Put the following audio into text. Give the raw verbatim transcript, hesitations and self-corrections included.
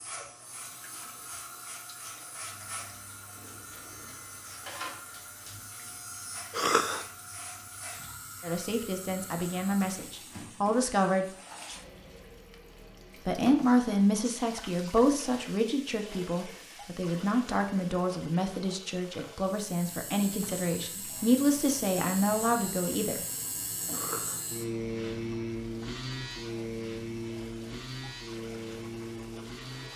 At a safe distance, I began my message. All discovered. But Aunt Martha and Missus Saxby are both such rigid church people that they would not darken the doors of the Methodist Church at Plover Sands for any consideration. Needless to say, I am not allowed to go either.